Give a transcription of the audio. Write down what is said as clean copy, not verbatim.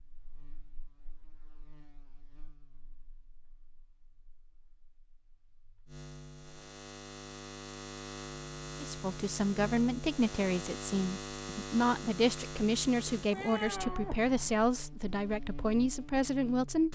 He spoke to some government dignitaries, it seems. Not the district commissioners who gave orders to prepare the cells, the direct appointees of President Wilson?